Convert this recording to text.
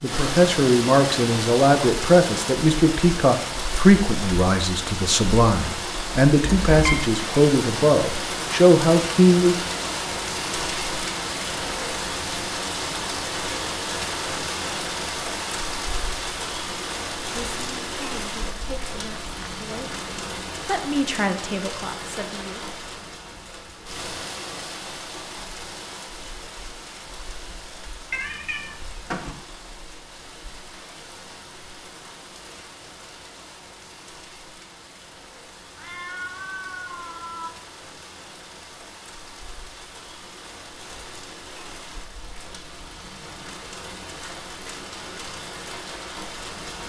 The professor remarks in his elaborate preface that Mr. Peacock frequently rises to the sublime, and the two passages quoted above show how keenly Let me try the tablecloth, said the youth.